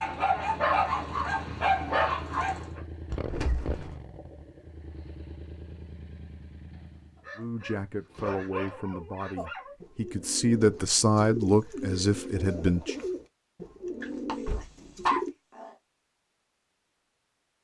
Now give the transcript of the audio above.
Blue jacket fell away from the body. He could see that the side looked as if it had been